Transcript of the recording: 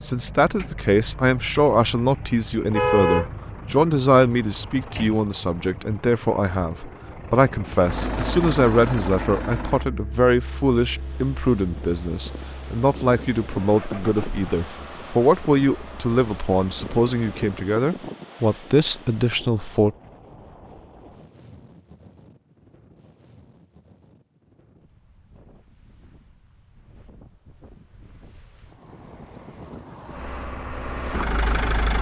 Since that is the case, I am sure I shall not tease you any further. John desired me to speak to you on the subject, and therefore I have. But I confess, as soon as I read his letter, I thought it a very foolish, imprudent business, and not likely to promote the good of either. For what were you to live upon, supposing you came together? What this additional fortune